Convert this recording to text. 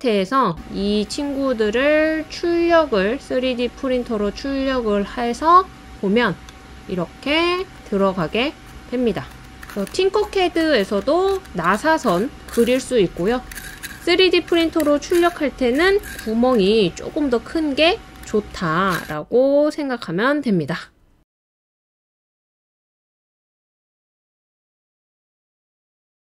사이트에서 이 친구들을 출력을 3D 프린터로 출력을 해서 보면 이렇게 들어가게 됩니다. 팅커캐드에서도 나사선 그릴 수 있고요. 3D 프린터로 출력할 때는 구멍이 조금 더 큰 게 좋다라고 생각하면 됩니다.